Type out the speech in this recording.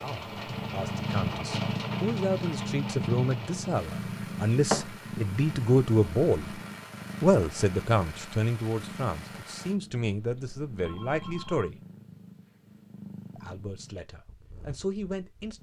asked the Countess. "Who is out in the streets of Rome at this hour, unless it be to go to a ball?" "Well," said the Count, turning towards Franz, "it seems to me that this is a very likely story." Albert's letter. And so he went instantly